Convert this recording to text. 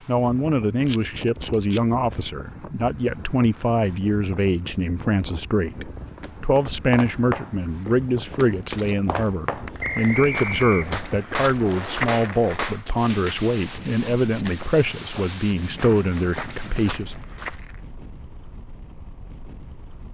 Now, on one of the English ships was a young officer, not yet 25 years of age, named Francis Drake. 12 Spanish merchantmen rigged as frigates lay in the harbor, and Drake observed that cargo of small bulk but ponderous weight, and evidently precious, was being stowed in their capacious